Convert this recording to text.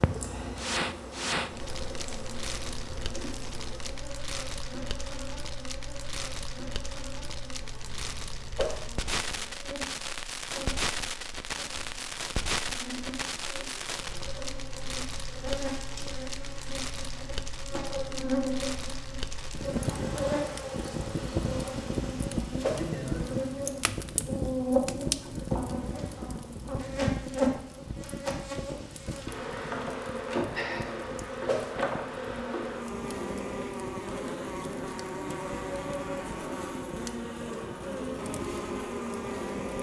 (no speech)